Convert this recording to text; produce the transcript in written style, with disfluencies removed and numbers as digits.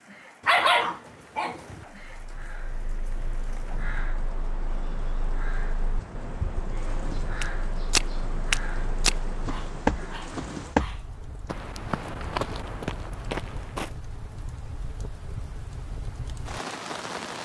(no speech)